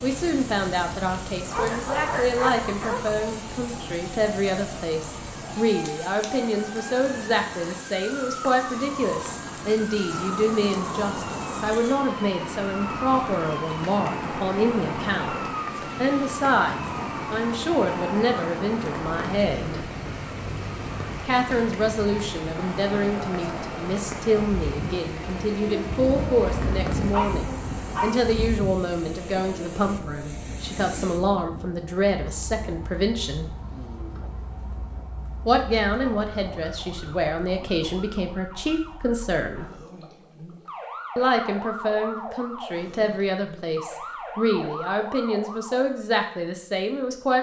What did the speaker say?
We soon found out that our tastes were exactly alike and preferred country to every other place. Really, our opinions were so exactly the same, it was quite ridiculous. Indeed, you do me injustice. I would not have made so improper a remark upon any account. And besides, I am sure it would never have entered my head. Catherine's resolution of endeavouring to meet Miss Tilney again continued in full force the next morning, until the usual moment of going to the pump-room. She felt some alarm from the dread of a second prevention. What gown and what headdress she should wear on the occasion became her chief concern. Like and preferred country to every other place. Really, our opinions were so exactly the same, it was quite